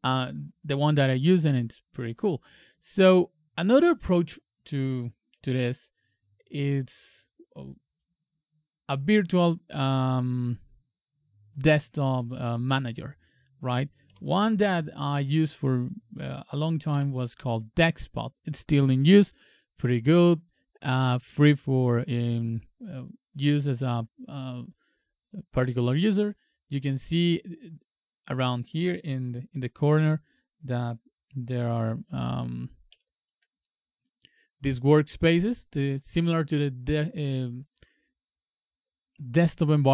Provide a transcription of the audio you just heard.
the one that I use, and it's pretty cool. So another approach to this is a virtual desktop manager, right? One that I used for a long time was called DeskSpot. It's still in use, pretty good, free for use as a particular user. You can see around here in the corner that there are these workspaces similar to the desktop environment.